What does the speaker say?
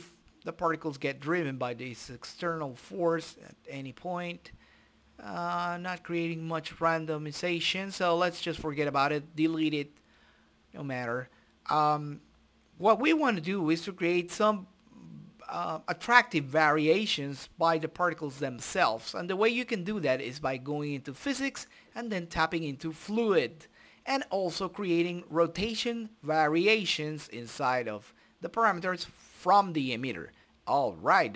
the particles get driven by this external force at any point, not creating much randomization, so let's just forget about it, delete it, no matter. What we want to do is to create some attractive variations by the particles themselves, and the way you can do that is by going into physics and then tapping into fluid, and also creating rotation variations inside of the parameters from the emitter. Alright.